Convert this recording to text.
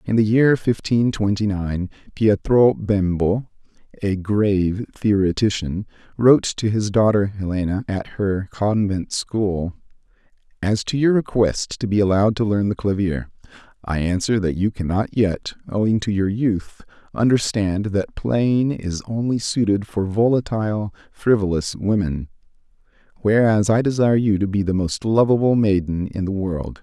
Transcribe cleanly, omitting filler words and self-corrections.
In the year 1529, Pietro Bembo, a grave theoretician, wrote to his daughter Helena at her convent school, "As to your request to be allowed to learn the clavier, I answer that you cannot yet, owing to your youth, understand that playing is only suited for volatile, frivolous women, whereas I desire you to be the most lovable maiden in the world.